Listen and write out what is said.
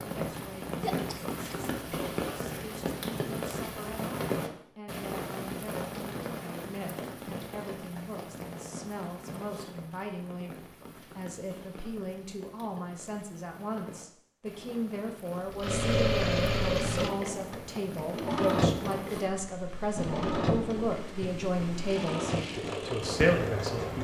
Most invitingly, as if appealing to all my senses at once. The king, therefore, was seated at a small separate table, which, like the desk of a president, overlooked the adjoining tables. To a sailing vessel, he